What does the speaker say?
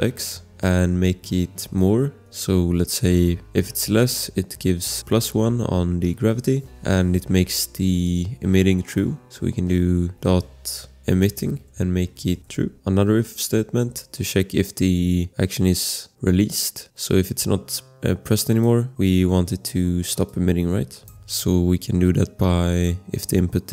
x and make it more. So let's say if it's less, it gives +1 on the gravity and it makes the emitting true. So we can do dot emitting and make it true. Another if statement to check if the action is released. So if it's not pressed anymore, we want it to stop emitting, right? So we can do that by if the input